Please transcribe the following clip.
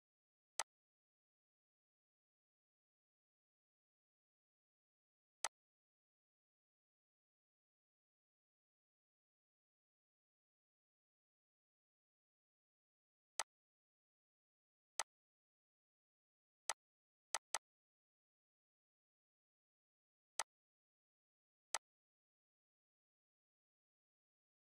(no speech)